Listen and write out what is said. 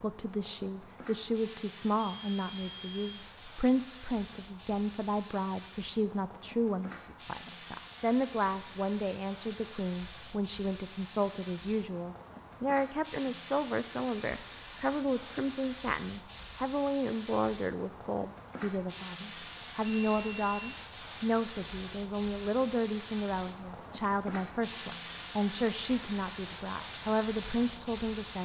Look to this shoe. This shoe is too small and not made for you. Prince, prince, look again for thy bride, for she is not the true one that sits by thy side. Then the glass one day answered the queen, when she went to consult it as usual. They are kept in a silver cylinder, covered with crimson satin, heavily embroidered with gold. Repeated the father. Have you no other daughters? No, said he, there is only a little dirty Cinderella here, child of my first wife. I am sure she cannot be the bride. However, the prince told him to send